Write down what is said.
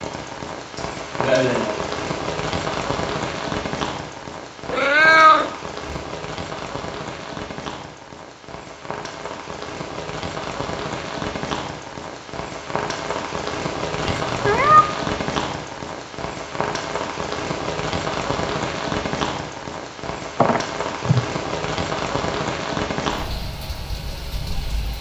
Gak ada.